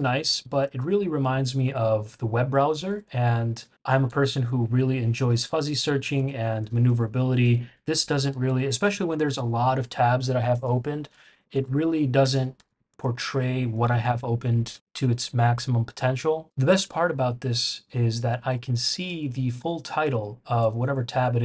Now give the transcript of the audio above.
nice, but it really reminds me of the web browser, and I'm a person who really enjoys fuzzy searching and maneuverability. This doesn't really, especially when there's a lot of tabs that I have opened, it really doesn't portray what I have opened to its maximum potential. The best part about this is that I can see the full title of whatever tab it